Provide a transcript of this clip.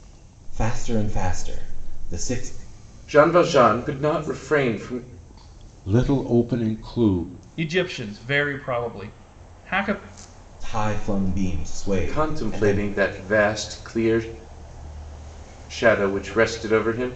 Faster and faster. The sixth. Jean Valjean could not refrain from... Little opening clue. Egyptians, very probably. High-flung beams swayed. Contemplating that vast, clear shadow which rested over him.